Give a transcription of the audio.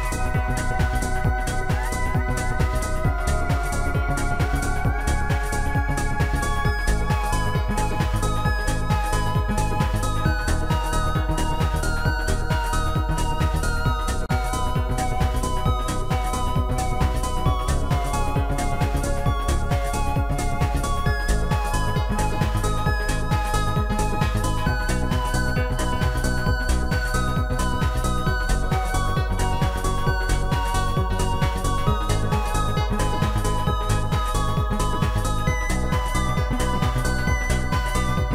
(no speech)